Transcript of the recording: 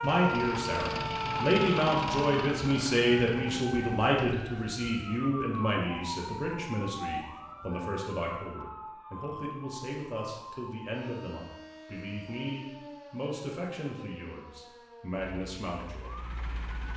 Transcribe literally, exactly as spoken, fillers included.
My dear Sarah, Lady Mountjoy bids me say that we shall be delighted to receive you and my niece at the British Ministry on the first of October, and hope that you will stay with us till the end of the month. Believe me, most affectionately yours, Magnus Mountjoy.